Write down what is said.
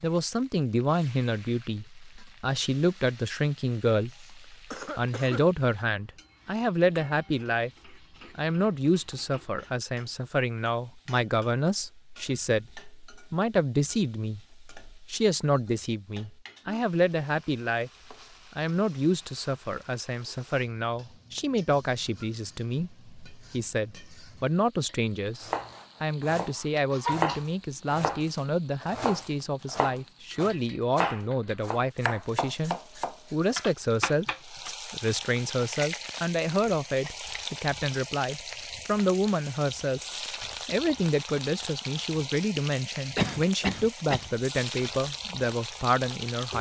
There was something divine in her beauty as she looked at the shrinking girl and held out her hand. I have led a happy life. I am not used to suffer as I am suffering now. My governess, she said, might have deceived me. She has not deceived me. I have led a happy life. I am not used to suffer as I am suffering now. She may talk as she pleases to me, he said, but not to strangers. I am glad to say I was able to make his last days on earth the happiest days of his life. Surely you ought to know that a wife in my position, who respects herself, restrains herself, and I heard of it, the captain replied, from the woman herself. Everything that could distress me she was ready to mention. When she took back the written paper, there was pardon in her